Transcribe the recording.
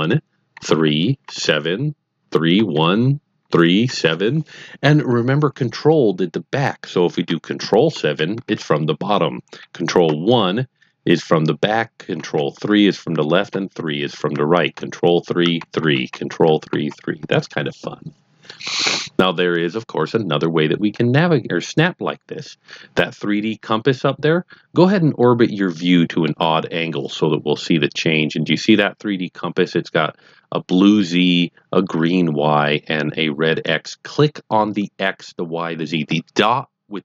3, 7, 3, 1, 3, 7. And remember, Control did the back. So if we do Control 7, it's from the bottom. Control 1 is from the back. Control 3 is from the left, and 3 is from the right. Control 3, 3. Control 3, 3. That's kind of fun. Now there is, of course, another way that we can navigate or snap like this. That 3D compass up there, go ahead and orbit your view to an odd angle so that we'll see the change. And do you see that 3D compass? It's got a blue Z, a green Y, and a red X. Click on the X, the Y, the Z. The dot with